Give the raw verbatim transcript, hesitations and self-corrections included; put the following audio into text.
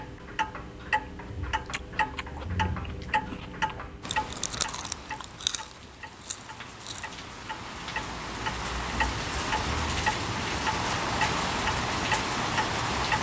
(no speech)